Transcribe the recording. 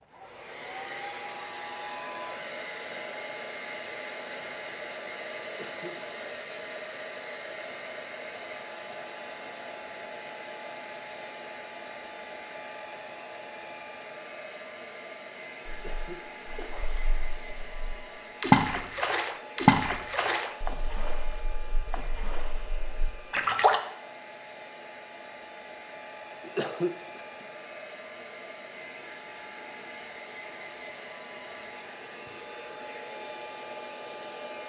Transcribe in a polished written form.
(no speech)